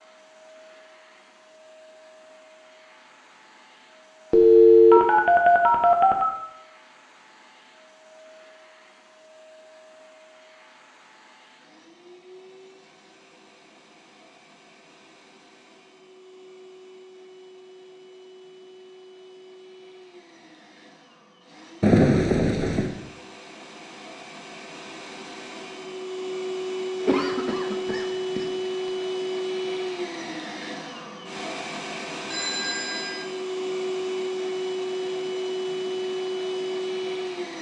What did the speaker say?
(no speech)